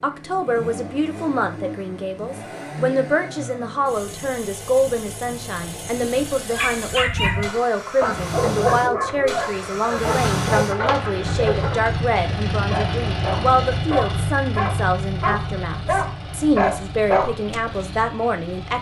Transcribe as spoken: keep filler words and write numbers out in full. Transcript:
October was a beautiful month at Green Gables, when the birches in the hollow turned as golden as sunshine, and the maples behind the orchard were royal crimson, and the wild cherry trees along the lane found the loveliest shade of dark red and bronzy green, while the fields sunned themselves in aftermaths. It seemed Missus Berry picking apples that morning in